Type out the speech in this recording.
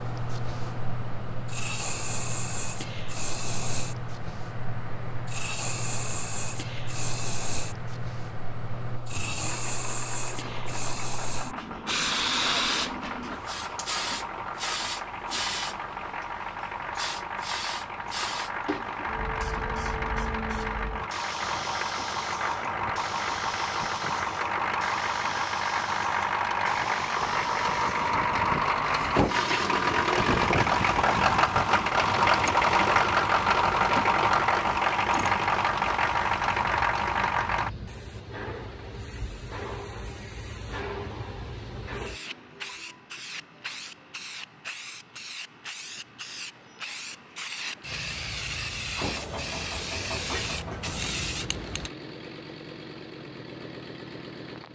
(no speech)